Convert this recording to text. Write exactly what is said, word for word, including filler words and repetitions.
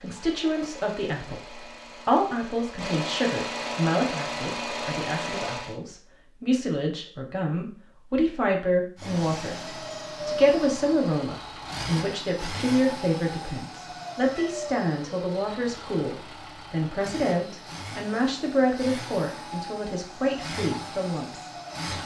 Constituents of the apple. All apples contain sugar, malic acid, or the acid of apples, mucilage, or gum, woody fiber, and water, together with some aroma, in which their peculiar flavor depends. Let these stand till the water is cool, then press it out, and mash the bread with a fork until it is quite free from lumps.